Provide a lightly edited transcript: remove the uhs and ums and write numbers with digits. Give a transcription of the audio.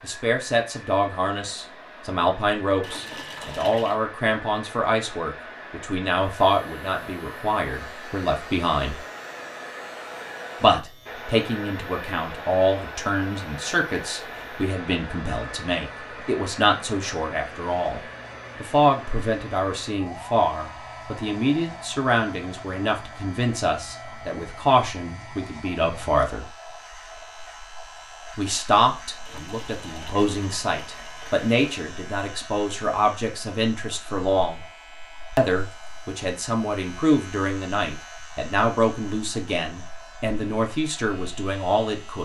The spare sets of dog harness, some alpine ropes, and all our crampons for ice work, which we now thought would not be required, were left behind. But, taking into account all the turns and circuits we had been compelled to make, it was not so short after all. The fog prevented our seeing far, but the immediate surroundings were enough to convince us that with caution we could beat up farther. We stopped and looked at the imposing sight, but nature did not expose her objects of interest for long. The weather, which had somewhat improved during the night, had now broken loose again, and the northeaster was doing all it could